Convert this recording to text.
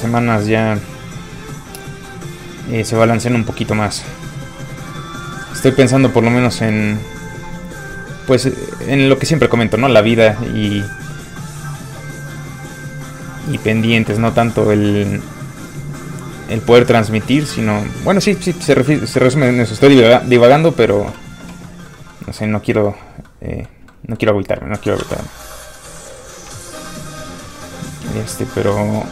semanas ya se balancean un poquito más. Estoy pensando por lo menos en, pues, en lo que siempre comento, ¿no? La vida y pendientes, no tanto el poder transmitir, sino, bueno, sí, se resume en eso. Estoy divagando, pero no sé, no quiero agüitarme. Pero